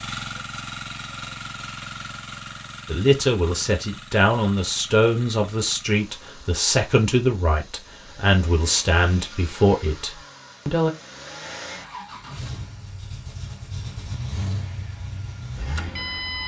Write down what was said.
The litter will set it down on the stones of the street the second to the right, and will stand before it.